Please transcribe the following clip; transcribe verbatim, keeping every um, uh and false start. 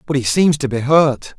but he seems to be hurt.